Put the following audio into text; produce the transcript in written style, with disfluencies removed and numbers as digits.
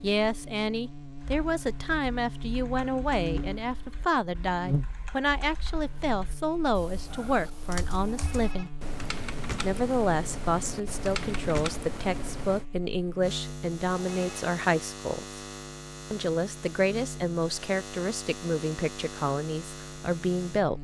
Yes, Annie. There was a time after you went away and after Father died when I actually fell so low as to work for an honest living. Nevertheless, Boston still controls the textbook in English and dominates our high schools. In Los Angeles, the greatest and most characteristic moving picture colonies are being built.